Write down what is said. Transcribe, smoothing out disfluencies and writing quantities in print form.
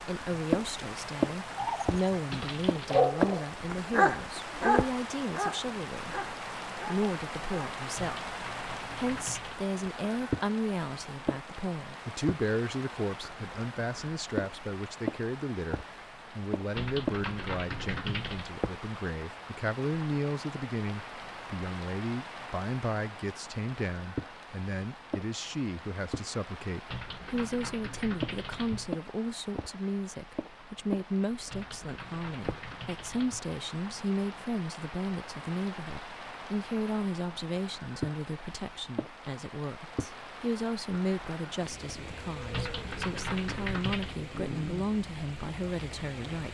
In Ariosto's day, no one believed any longer in the heroes or the ideals of chivalry, nor did the poet himself. Hence, there is an air of unreality about the poem. The two bearers of the corpse had unfastened the straps by which they carried the litter, and were letting their burden glide gently into the open grave. The cavalier kneels at the beginning, the young lady by and by gets tamed down, and then it is she who has to supplicate. He was also attended with a concert of all sorts of music, which made most excellent harmony. At some stations he made friends with the bandits of the neighborhood, and carried on his observations under their protection, as it were. He was also moved by the justice of the cause, since the entire monarchy of Britain belonged to him by hereditary right.